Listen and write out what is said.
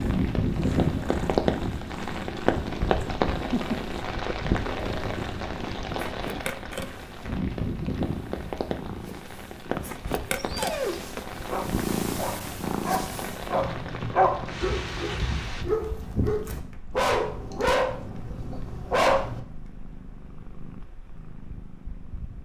(no speech)